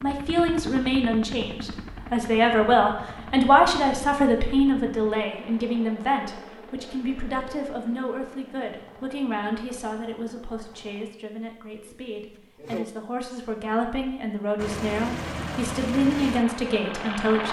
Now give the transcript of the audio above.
My feelings remain unchanged, as they ever will, and why should I suffer the pain of a delay in giving them vent, which can be productive of no earthly good? Looking round, he saw that it was a post-chaise driven at great speed, and as the horses were galloping and the road was narrow, he stood leaning against a gate until it